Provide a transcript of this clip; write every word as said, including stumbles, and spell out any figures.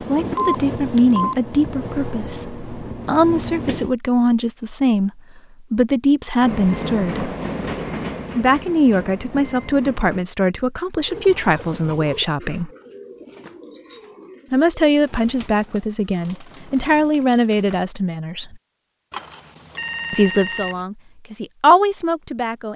Life with a different meaning, a deeper purpose. On the surface it would go on just the same, but the deeps had been stirred. Back in New York, I took myself to a department store to accomplish a few trifles in the way of shopping. I must tell you that Punch is back with us again, entirely renovated as to manners. He's lived so long, because he always smoked tobacco